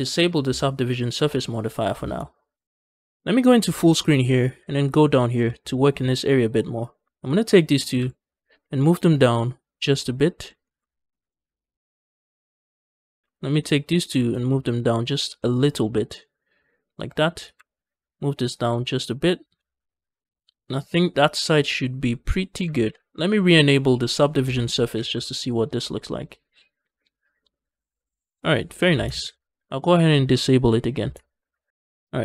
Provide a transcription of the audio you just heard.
disable the subdivision surface modifier for now. Let me go into full screen here and then go down here to work in this area a bit more. I'm going to take these two and move them down just a bit. Let me take these two and move them down just a little bit, like that. Move this down just a bit. And I think that side should be pretty good. Let me re-enable the subdivision surface just to see what this looks like. Alright, very nice. I'll go ahead and disable it again.